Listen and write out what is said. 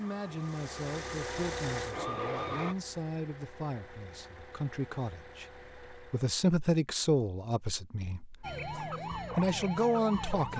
Imagine myself for 4 years or so at one side of the fireplace of a country cottage, with a sympathetic soul opposite me, and I shall go on talking